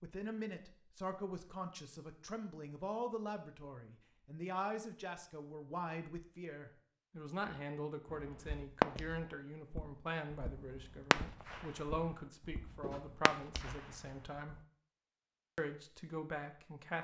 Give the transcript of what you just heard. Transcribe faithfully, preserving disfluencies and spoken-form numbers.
Within a minute, Sarka was conscious of a trembling of all the laboratory, and the eyes of Jaska were wide with fear. It was not handled according to any coherent or uniform plan by the British government, which alone could speak for all the provinces at the same time. Courage to go back and cast